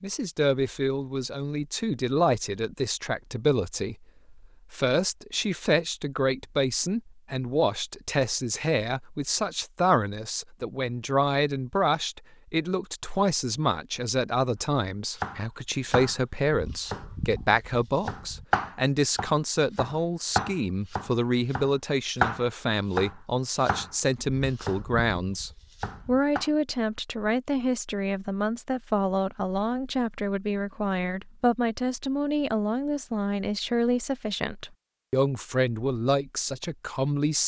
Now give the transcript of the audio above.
Mrs. Durbeyfield was only too delighted at this tractability. First, she fetched a great basin and washed Tess's hair with such thoroughness that when dried and brushed, it looked twice as much as at other times. How could she face her parents, get back her box, and disconcert the whole scheme for the rehabilitation of her family on such sentimental grounds? Were I to attempt to write the history of the months that followed, a long chapter would be required, but my testimony along this line is surely sufficient. Young friend will like such a comely